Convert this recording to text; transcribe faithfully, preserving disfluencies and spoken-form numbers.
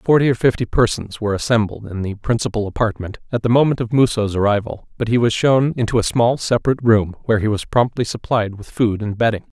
Forty or fifty persons were assembled in the principal apartment at the moment of Muso's arrival, but he was shown into a small separate room where he was promptly supplied with food and bedding.